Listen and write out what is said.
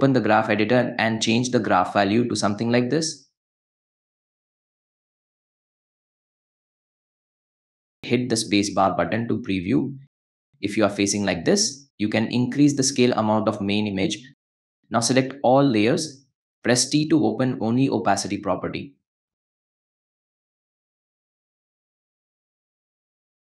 open the graph editor and change the graph value to something like this. Hit the spacebar button to preview. If you are facing like this, you can increase the scale amount of main image. Now select all layers. Press T to open only opacity property.